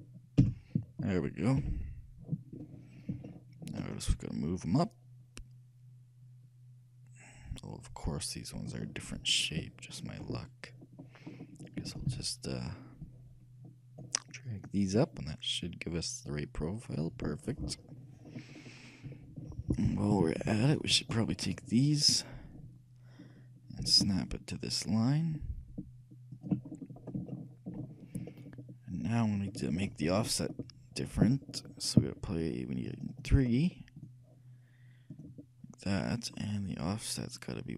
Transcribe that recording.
There we go. Now we're just going to move them up. Oh, of course, these ones are a different shape. Just my luck. I guess I'll just drag these up, and that should give us the right profile. Perfect. And while we're at it, we should probably take these and snap it to this line. And now we need to make the offset different. So we need 3 like that, and the offset's got to be